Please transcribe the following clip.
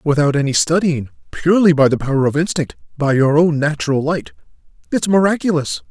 without any studying, purely by the power of instinct, by your own natural light. It's miraculous.